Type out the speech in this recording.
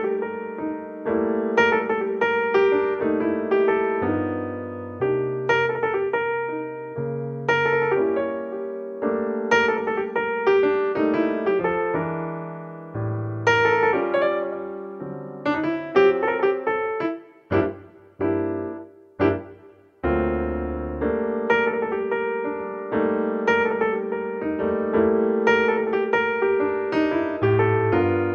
(no speech)